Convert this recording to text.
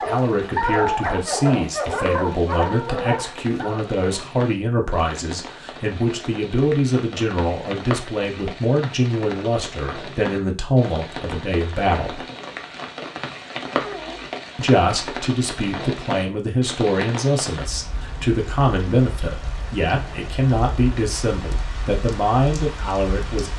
Alaric appears to have seized the favorable moment to execute one of those hardy enterprises in which the abilities of a general are displayed with more genuine luster than in the tumult of a day of battle. Just to dispute the claim of the historian Zosimus to the common benefit, yet it cannot be dissembled that the mind of Alaric was